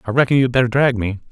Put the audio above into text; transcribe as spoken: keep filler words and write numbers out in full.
I reckon you better drag me.